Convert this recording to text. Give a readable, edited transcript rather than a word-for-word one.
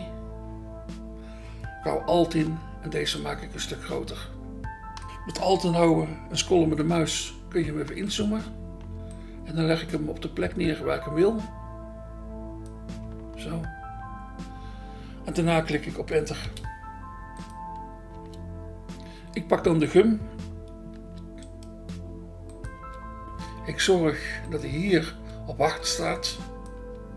Ik wou Altin en deze maak ik een stuk groter. Met Altin houden en scrollen met de muis kun je hem even inzoomen. En dan leg ik hem op de plek neer waar ik hem wil. Zo. En daarna klik ik op enter. Ik pak dan de gum. Ik zorg dat hij hier op hard staat.